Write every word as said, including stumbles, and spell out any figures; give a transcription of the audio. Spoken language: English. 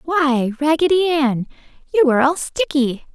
Why, Raggedy Ann, you are all sticky.